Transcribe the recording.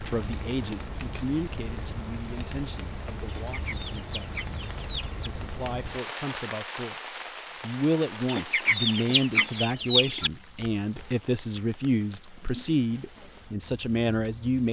of the agent who communicated to you the intention of the walkers request to supply Fort Sumter by force, you will at once demand its evacuation, and, if this is refused, proceed in such a manner as you may